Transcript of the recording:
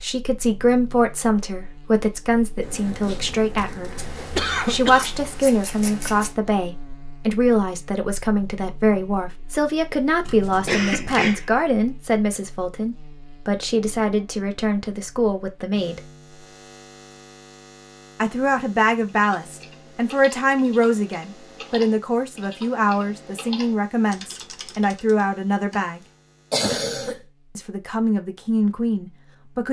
She could see grim Fort Sumter, with its guns that seemed to look straight at her. She watched a schooner coming across the bay, and realized that it was coming to that very wharf. Sylvia could not be lost in Miss Patten's garden, said Mrs. Fulton, but she decided to return to the school with the maid. I threw out a bag of ballast, and for a time we rose again, but in the course of a few hours the sinking recommenced, and I threw out another bag. For the coming of the king and queen,